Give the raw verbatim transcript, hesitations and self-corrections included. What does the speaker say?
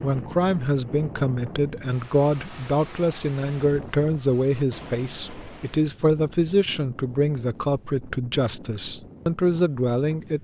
When crime has been committed and God, doubtless in anger, turns away his face, it is for the physician to bring the culprit to justice. Enters a dwelling, it